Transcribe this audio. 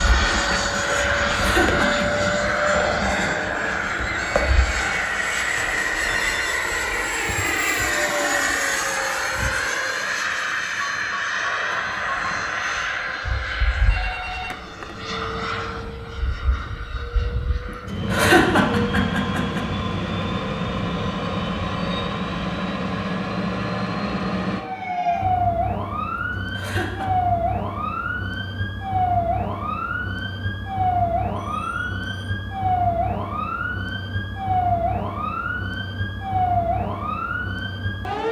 (no speech)